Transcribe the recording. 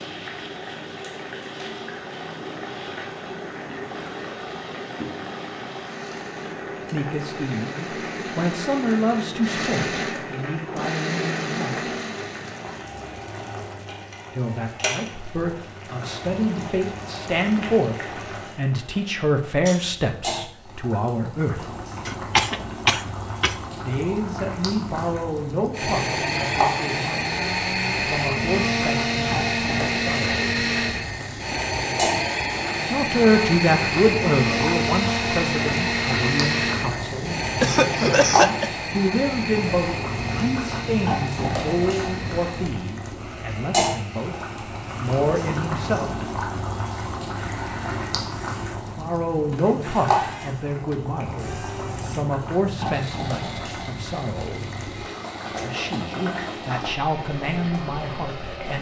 Take a skiing trip. While summer loves to sport beneath bioluminescent skies. Till that ripe birth of studied fate stand forth and teach her fair steps to our earth. Days that we borrow no part of this life from a foresight of shelter to that good earl, once president of Ian's council, who lived in both these fanes of gold or fee, and less than both, more in himself. Borrow no part of their good marvel from a forespent life of sorrow. She that shall command my heart and